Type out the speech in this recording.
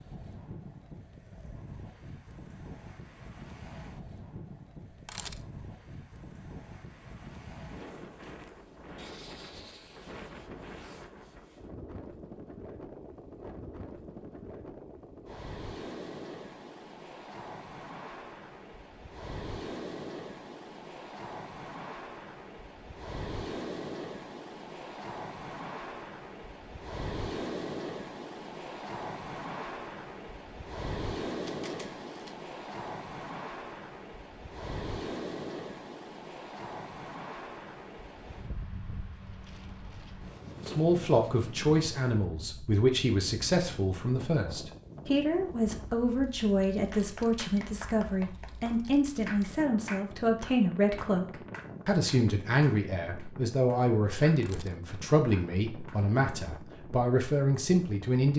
Small flock of choice animals with which he was successful from the first. Peter was overjoyed at this fortunate discovery, and instantly set himself to obtain a red cloak. I had assumed an angry air, as though I were offended with him for troubling me on a matter by referring simply to an individual.